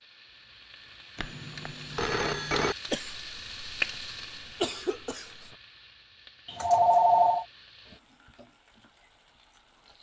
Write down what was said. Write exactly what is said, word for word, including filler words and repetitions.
(no speech)